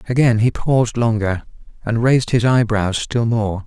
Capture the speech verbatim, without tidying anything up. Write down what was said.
Again he paused longer, and raised his eyebrows still more.